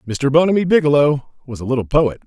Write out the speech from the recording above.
Mr. Bonamy Bigelow was a little poet.